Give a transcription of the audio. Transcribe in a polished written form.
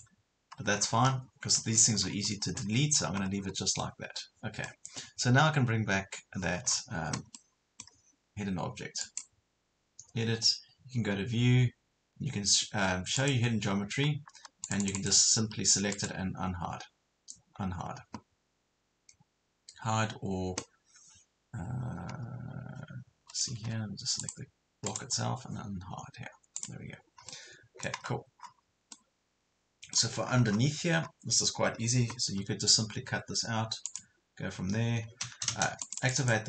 But that's fine, because these things are easy to delete, so I'm going to leave it just like that. Okay, so now I can bring back that hidden object. Edit, you can go to View, you can show your hidden geometry, and you can just simply select it and unhide. Hide or, see here, just select the block itself and unhide here. There we go. Okay, cool. So for underneath here, this is quite easy. So you could just simply cut this out, go from there, activate